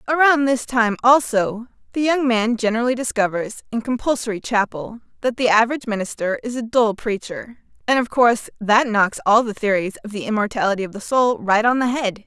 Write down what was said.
Around this time also, the young man generally discovers in compulsory chapel that the average minister is a dull preacher. And of course, that knocks all the theories of the immortality of the soul right on the head.